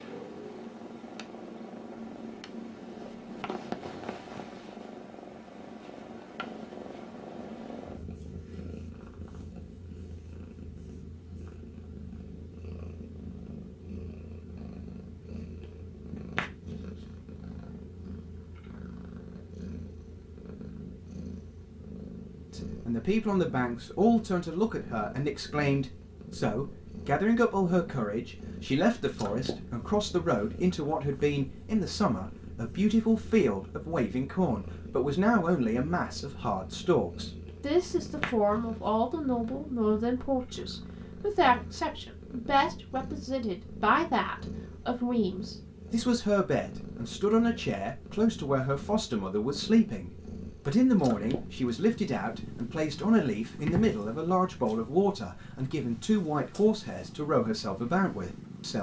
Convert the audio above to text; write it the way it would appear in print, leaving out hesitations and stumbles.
And the people on the banks all turned to look at her and exclaimed. So, gathering up all her courage, she left the forest and crossed the road into what had been, in the summer, a beautiful field of waving corn, but was now only a mass of hard stalks. This is the form of all the noble northern porches, without exception, best represented by that of Reims. This was her bed, and stood on a chair close to where her foster mother was sleeping. But in the morning she was lifted out and placed on a leaf in the middle of a large bowl of water and given 2 white horsehairs to row herself about with.